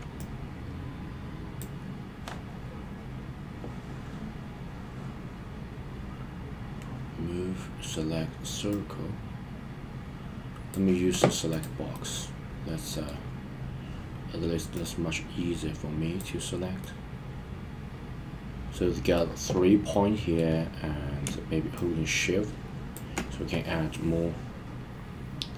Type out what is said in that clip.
Move, select circle. Let me use the select box. That's at least that's much easier for me to select. So we've got 3 points here and maybe holding shift, so we can add more